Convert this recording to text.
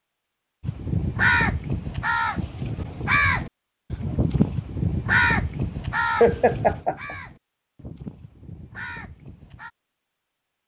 (no speech)